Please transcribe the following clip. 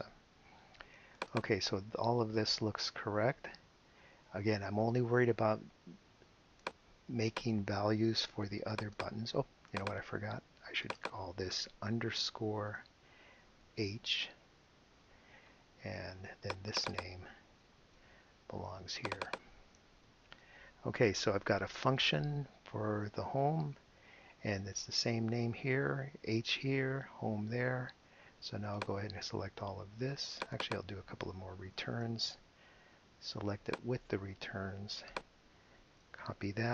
Okay, so all of this looks correct. Again, I'm only worried about making values for the other buttons. Oh, you know what I forgot? I should call this _H, and then this name belongs here. Okay, so I've got a function for the home, and it's the same name here, H here, home there. So now I'll go ahead and select all of this. Actually, I'll do a couple of more returns. Select it with the returns. Copy that.